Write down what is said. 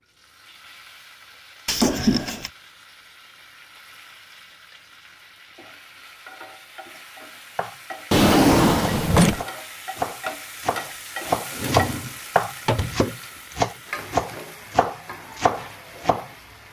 (no speech)